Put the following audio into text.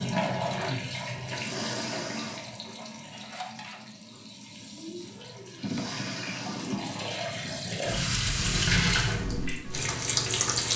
(no speech)